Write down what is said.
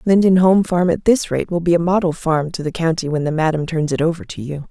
Linden Home Farm at this rate will be a model farm to the county when the madam turns it over to you.